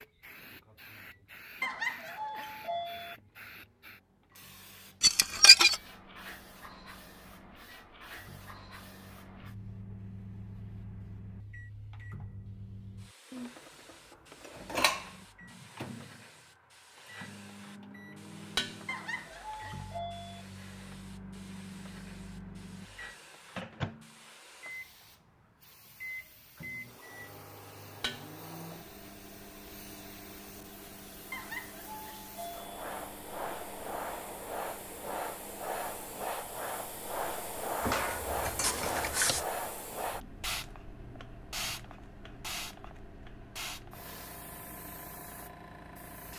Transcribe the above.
(no speech)